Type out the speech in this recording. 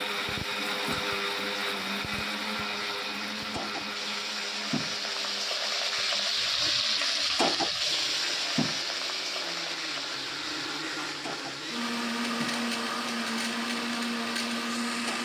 (no speech)